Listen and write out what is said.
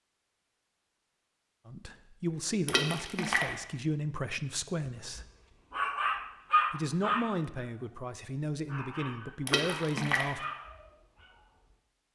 You will see that the muscular's face gives you an impression of squareness. He does not mind paying a good price if he knows it in the beginning, but beware of raising it after.